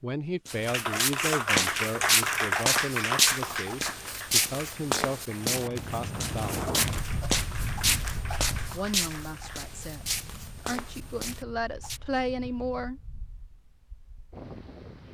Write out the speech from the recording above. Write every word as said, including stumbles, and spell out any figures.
When he failed in either venture, which was often enough the case, he felt himself in no way cast down. One young muskrat said, "Aren't you going to let us play any more?"